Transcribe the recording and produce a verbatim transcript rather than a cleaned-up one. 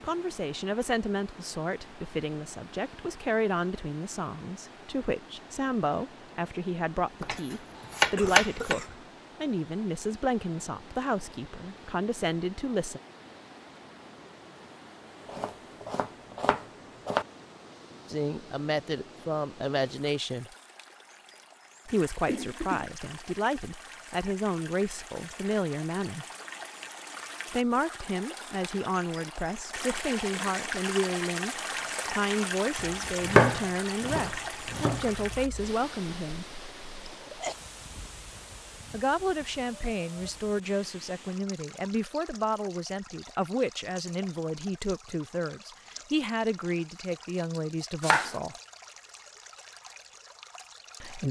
Conversation of a sentimental sort, befitting the subject, was carried on between the songs, to which Sambo, after he had brought the tea, the delighted cook, and even Missus Blenkinsop, the housekeeper, condescended to listen. A method from imagination. He was quite surprised and delighted at his own graceful, familiar manner. They marked him, as he onward pressed, with fainting heart and weary limb. Kind voices bade him turn and rest, and gentle faces welcomed him. A goblet of champagne restored Joseph's equanimity, and before the bottle was emptied, of which, as an invalid, he took two-thirds, he had agreed to take the young ladies to Vauxhall.